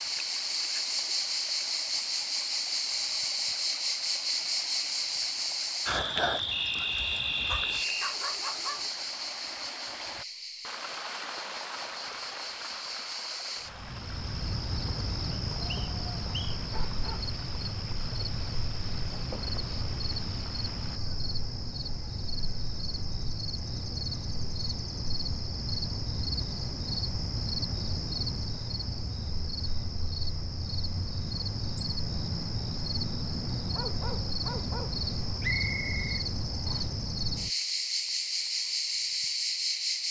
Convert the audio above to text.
(no speech)